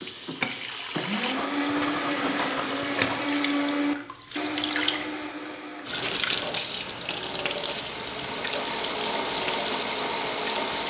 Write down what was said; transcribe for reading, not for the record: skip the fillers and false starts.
(no speech)